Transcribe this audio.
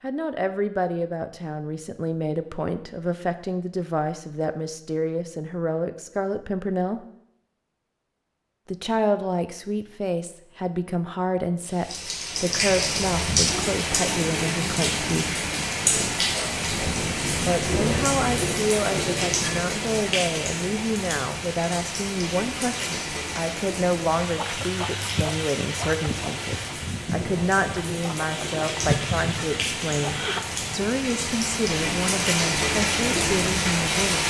Had not everybody about town recently made a point of affecting the device of that mysterious and heroic Scarlet Pimpernel? The childlike sweet face had become hard and set. The curved mouth was closed tightly over her clenched teeth. But somehow I feel as if I could not go away and leave you now without asking you one question. I could no longer plead extenuating circumstances. I could not demean myself by trying to explain. Surrey is considered one of the most treacherous rivers in the world.